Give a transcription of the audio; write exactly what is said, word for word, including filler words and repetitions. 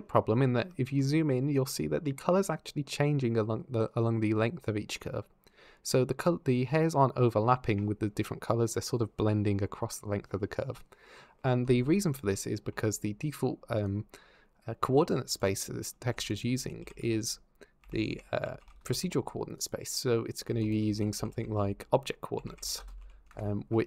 problem in that if you zoom in, you'll see that the color is actually changing along the along the length of each curve. So the color, the hairs aren't overlapping with the different colors; they're sort of blending across the length of the curve. And the reason for this is because the default um, uh, coordinate space that this texture is using is the uh, procedural coordinate space. So it's going to be using something like object coordinates, um, which